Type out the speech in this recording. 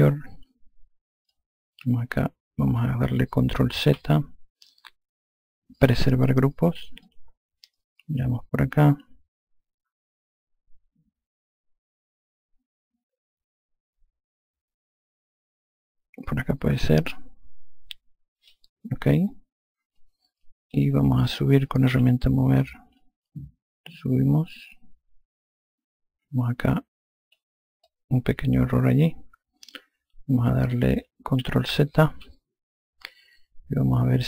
Acá vamos a darle control Z, preservar grupos, vamos por acá, puede ser, ok, y vamos a subir con herramienta mover, subimos, vamos acá, un pequeño error allí, vamos a darle control Z y vamos a ver